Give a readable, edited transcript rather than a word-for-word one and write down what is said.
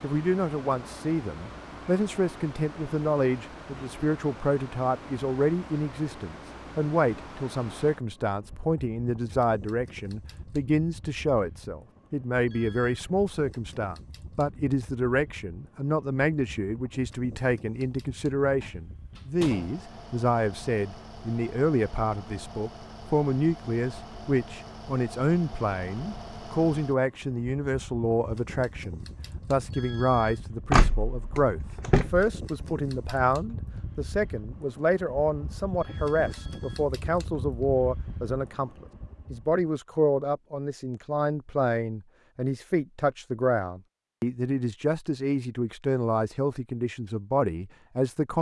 If we do not at once see them, let us rest content with the knowledge that the spiritual prototype is already in existence, and wait till some circumstance pointing in the desired direction begins to show itself. It may be a very small circumstance, but it is the direction and not the magnitude which is to be taken into consideration. These, as I have said in the earlier part of this book, form a nucleus which, on its own plane, calls into action the universal law of attraction, thus giving rise to the principle of growth. The first was put in the pound, the second was later on somewhat harassed before the councils of war as an accomplice. His body was coiled up on this inclined plane, and his feet touched the ground. That it is just as easy to externalize healthy conditions of body as the